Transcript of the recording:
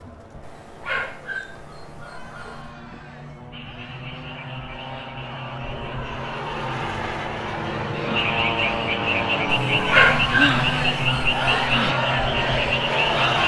(no speech)